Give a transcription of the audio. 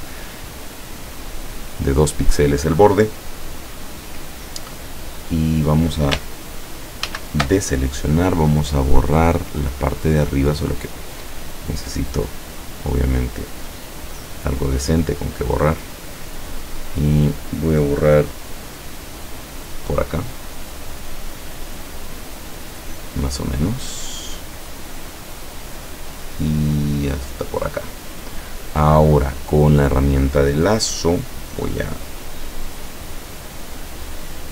de 2 píxeles el borde, y vamos a deseleccionar, vamos a borrar la parte de arriba, solo que necesito obviamente algo decente con que borrar, y voy a borrar por acá más o menos, y hasta por acá. Ahora con la herramienta de lazo voy a